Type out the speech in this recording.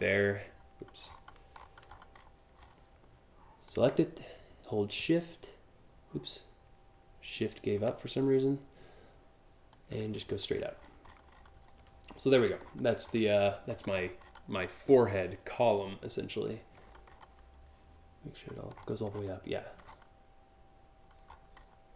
there. Oops. Select it, hold shift. Oops. Shift gave up for some reason. And just go straight up. So there we go. That's the that's my forehead column essentially. Make sure it all goes all the way up. Yeah.